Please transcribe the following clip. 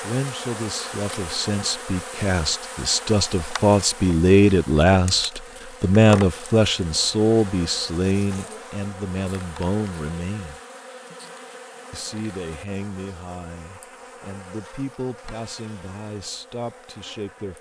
When shall this slough of sense be cast, this dust of thoughts be laid at last, the man of flesh and soul be slain, and the man of bone remain? You see, they hang me high, and the people passing by stop to shake their